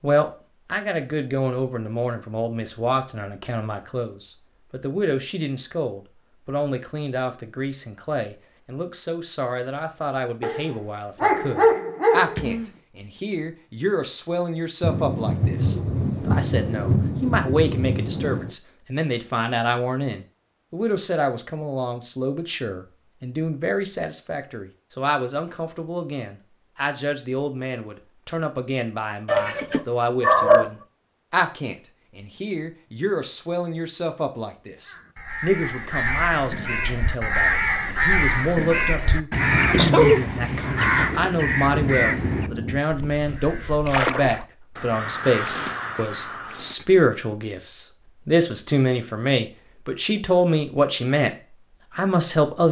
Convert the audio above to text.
Well, I got a good going over in the morning from old Miss Watson on account of my clothes. But the widow, she didn't scold, but only cleaned off the grease and clay, and looked so sorry that I thought I would behave a while if I could. I can't, and here you're swelling yourself up like this. But I said no, he might wake and make a disturbance, and then they'd find out I weren't in. The widow said I was coming along slow but sure, and doing very satisfactory, so I was uncomfortable again. I judged the old man would turn up again by and by, though I wished he wouldn't. I can't, and here you're swelling yourself up like this. Niggers would come miles to hear Jim tell about it, and he was more looked up to than any nigger in that country. I knowed mighty well that a drowned man don't float on his back, but on his face. It was spiritual gifts. This was too many for me, but she told me what she meant. I must help others.